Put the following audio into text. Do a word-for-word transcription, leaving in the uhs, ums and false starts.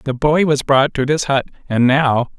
The boy was brought to this hut, and now,